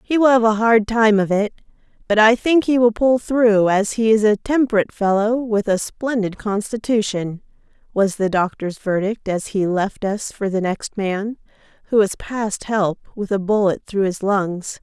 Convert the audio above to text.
He will have a hard time of it, but I think he will pull through, as he is a temperate fellow with a splendid constitution," was the doctor's verdict as he left us for the next man, who was past help with a bullet through his lungs.